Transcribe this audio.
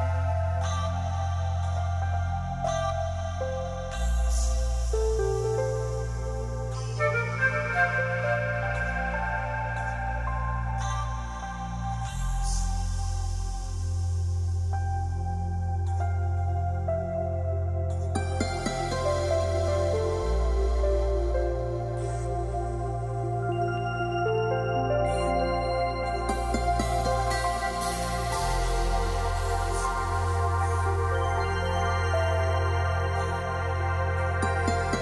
(no speech)